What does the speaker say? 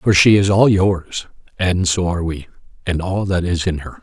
For she is all yours, and so are we, and all that is in her.